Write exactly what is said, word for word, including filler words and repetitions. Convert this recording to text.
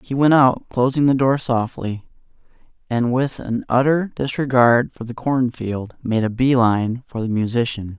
He went out, closing the door softly, and with an utter disregard for the cornfield, made a beeline for the musician.